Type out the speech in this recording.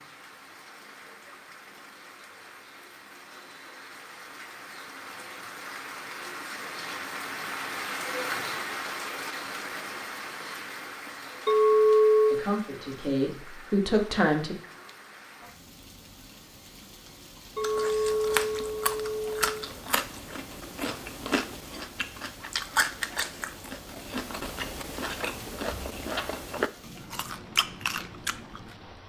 Comfort to Kate, who took time to